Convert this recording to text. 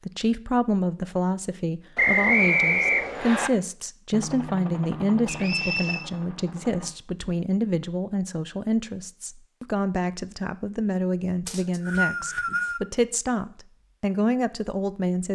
The chief problem of the philosophy of all ages consists just in finding the indispensable connection which exists between individual and social interests. We've gone back to the top of the meadow again to begin the next, but Tit stopped, and going up to the old man said,